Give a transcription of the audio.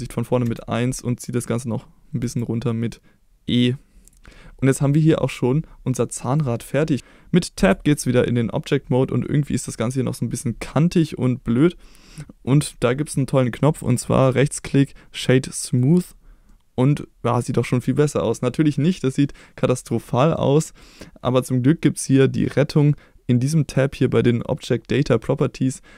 Licht von vorne mit 1 und ziehe das Ganze noch ein bisschen runter mit E. Und jetzt haben wir hier auch schon unser Zahnrad fertig. Mit Tab geht es wieder in den Object Mode und irgendwie ist das Ganze hier noch so ein bisschen kantig und blöd. Und da gibt es einen tollen Knopf und zwar Rechtsklick Shade Smooth. Und ja, sieht doch schon viel besser aus. Natürlich nicht, das sieht katastrophal aus, aber zum Glück gibt es hier die Rettung in diesem Tab hier bei den Object Data Properties,